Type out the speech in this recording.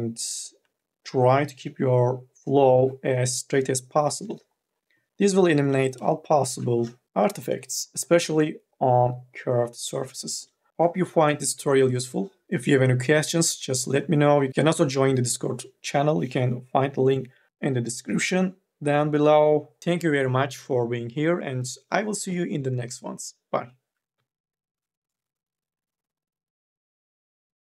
and try to keep your flow as straight as possible. This will eliminate all possible artifacts, especially on curved surfaces. Hope you find this tutorial useful. If you have any questions, just let me know. You can also join the Discord channel. You can find the link in the description down below. Thank you very much for being here, and I will see you in the next ones. Bye.